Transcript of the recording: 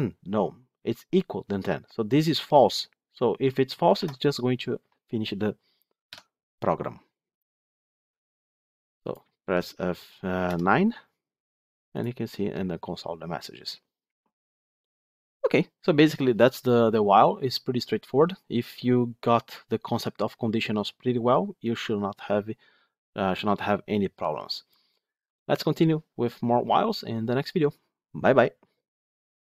No, it's equal than 10. So this is false. So if it's false, it's just going to finish the program. So press F9 and you can see in the console the messages. Okay, so basically that's the while. It's pretty straightforward. If you got the concept of conditionals pretty well, you should not have any problems. Let's continue with more whiles in the next video. Bye bye.